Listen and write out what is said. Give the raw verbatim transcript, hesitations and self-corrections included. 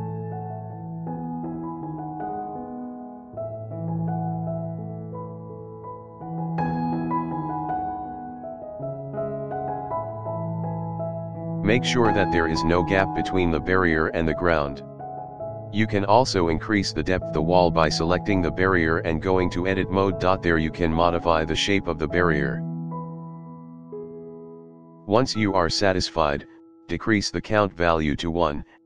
Make sure that there is no gap between the barrier and the ground. You can also increase the depth of the wall by selecting the barrier and going to edit mode. There you can modify the shape of the barrier. Once you are satisfied, decrease the count value to one,